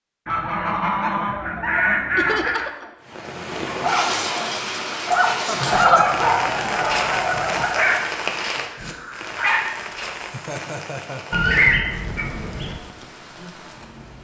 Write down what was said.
(no speech)